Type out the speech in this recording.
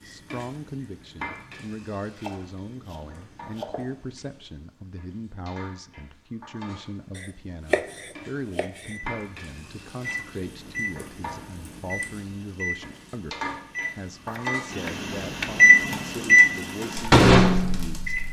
strong conviction in regard to his own calling, and clear perception of the hidden powers and future mission of the piano early compelled him to consecrate to it his unfaltering devotion. Has finally said that Bach considers the voices of his